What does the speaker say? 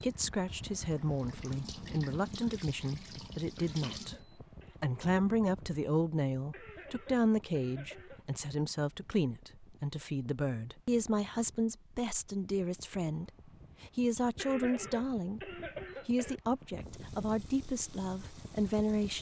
Kit scratched his head mournfully, in reluctant admission that it did not, and clambering up to the old nail, took down the cage and set himself to clean it and to feed the bird. He is my husband's best and dearest friend. He is our children's darling. He is the object of our deepest love and veneration.